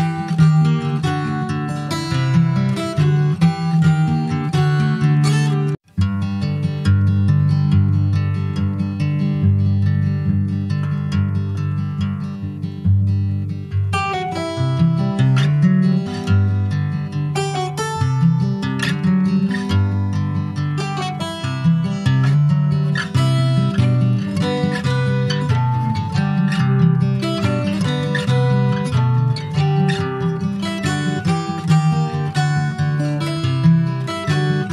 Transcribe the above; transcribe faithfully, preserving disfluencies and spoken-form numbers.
(no speech)